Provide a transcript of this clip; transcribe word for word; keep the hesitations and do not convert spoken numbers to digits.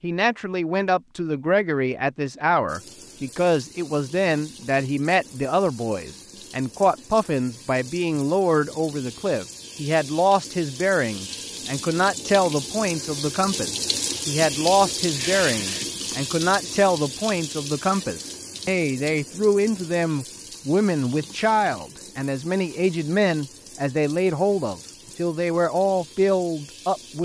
He naturally went up to the Gregory at this hour, because it was then that he met the other boys, and caught Puffins by being lowered over the cliff. He had lost his bearings, and could not tell the points of the compass. He had lost his bearings, and could not tell the points of the compass. Nay, they threw into them women with child, and as many aged men as they laid hold of, till they were all filled up with